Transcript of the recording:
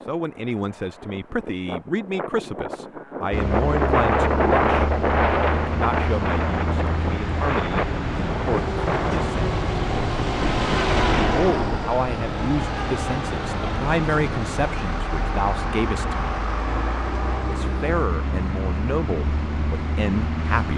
So when anyone says to me, Prithi, read me Chrysippus, I am more inclined to blush. I cannot show my deeds to be in harmony in accordance with this sense. Behold, how I have used the senses, the primary conceptions which thou gavest me. It's fairer and more noble, but end happier.